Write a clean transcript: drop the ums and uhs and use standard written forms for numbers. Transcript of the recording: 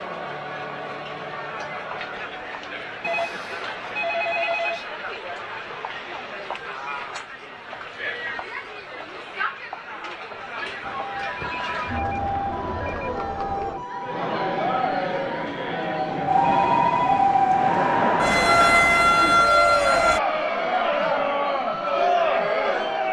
(no speech)